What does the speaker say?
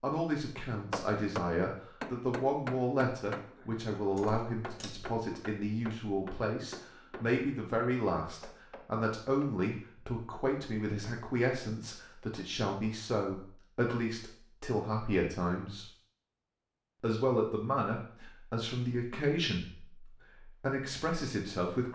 On all these accounts I desire that the one more letter, which I will allow him to deposit in the usual place, may be the very last, and that only to acquaint me with his acquiescence that it shall be so, at least till happier times, as well at the manner as from the occasion, and expresses himself with